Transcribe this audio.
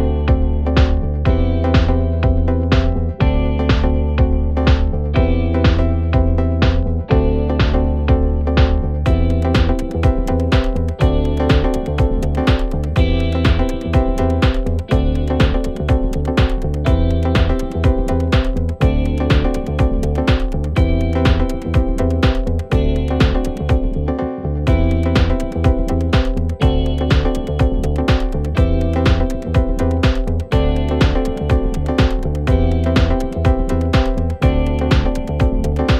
(no speech)